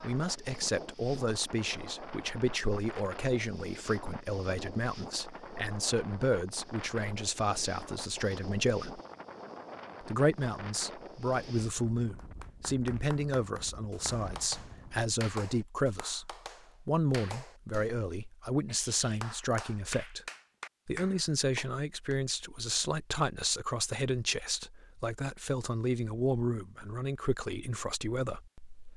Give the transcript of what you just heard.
we must accept all those species which habitually or occasionally frequent elevated mountains, and certain birds which range as far south as the Strait of Magellan. The great mountains, bright with the full moon, seemed impending over us on all sides, as over a deep crevice. One morning, very early, I witnessed the same striking effect. The only sensation I experienced was a slight tightness across the head and chest, like that felt on leaving a warm room and running quickly in frosty weather.